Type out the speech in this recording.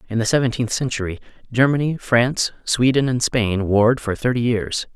In the 17th century, Germany, France, Sweden, and Spain warred for 30 years.